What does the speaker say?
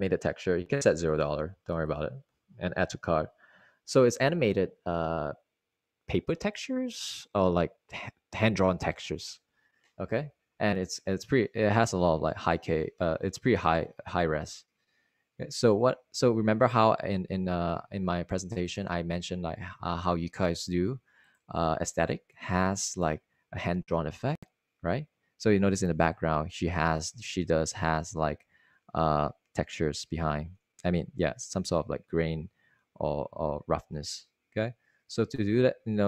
made a texture. You can set $0. Don't worry about it. And add to cart. So it's animated paper textures or like hand-drawn textures. Okay, and it has a lot of like high K. It's pretty high res. Okay, so remember how in my presentation I mentioned like how Ukaisudu aesthetic has like a hand-drawn effect, right? So you notice in the background she has like textures behind. I mean, yeah, some sort of like grain or roughness. Okay, so to do that,